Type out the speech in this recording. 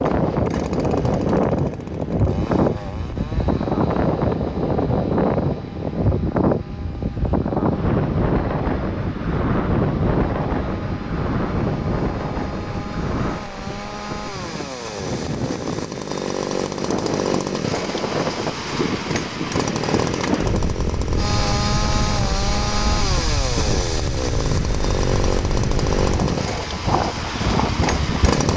(no speech)